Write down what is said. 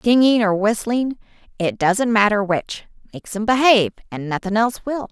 Singing or whistling, it doesn't matter which. Makes them behave, and nothing else will.